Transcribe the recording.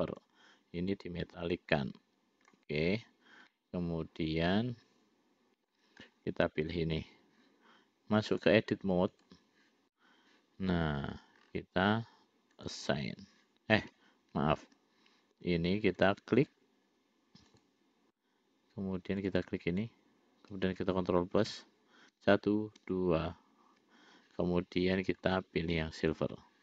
copper. Ini dimetalikan. Oke. Kemudian kita pilih ini. Masuk ke edit mode. Nah, kita assign. Ini kita klik. Kemudian kita klik ini. Kemudian kita Ctrl plus 1, 2. Kemudian kita pilih yang silver.